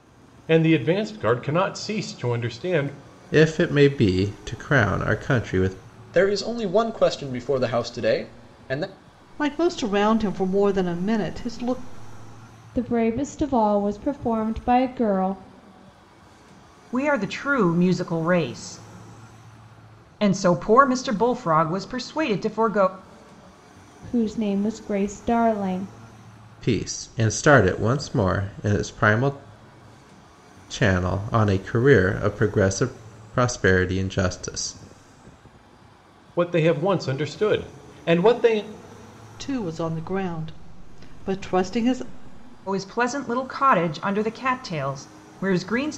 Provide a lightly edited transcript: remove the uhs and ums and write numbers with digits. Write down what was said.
And the advanced guard cannot cease to understand, if it may be, to crown our country with... There is only one question before the House today, and that... Like most around him for more than a minute, his look... The bravest of all was performed by a girl. We are the true musical race. And so poor Mr. Bullfrog was persuaded to forego... Whose name was Grace Darling. Peace, and start it once more in its primal channel on a career of progressive prosperity and justice. What they have once understood, and what they... too was on the ground, but trusting his... his pleasant little cottage under the cattails, where his green